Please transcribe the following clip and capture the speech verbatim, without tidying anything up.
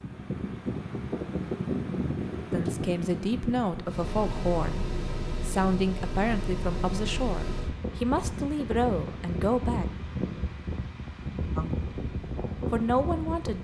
Then came the deep note of a foghorn, sounding apparently from off the shore. He must leave Rome and go back, for no one wanted